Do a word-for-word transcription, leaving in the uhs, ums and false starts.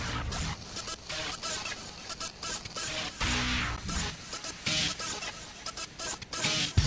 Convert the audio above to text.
(no speech)